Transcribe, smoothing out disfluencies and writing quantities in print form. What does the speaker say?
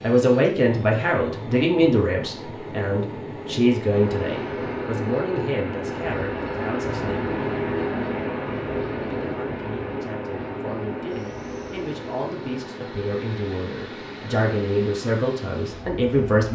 I was awakened by Harold digging me in the ribs, and "She's Going Today" was the morning hymn that scattered the clouds of sleep. I began repeating and chanting a form of ditty in which all the beasts appear in the order, jargoning in their several tongues, and every verse